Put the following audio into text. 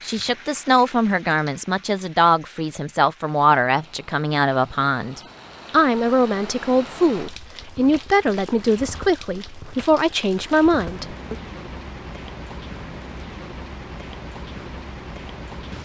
She shook the snow from her garments, much as a dog frees himself from water after coming out of a pond. I'm a romantic old fool, and you'd better let me do this quickly, before I change my mind.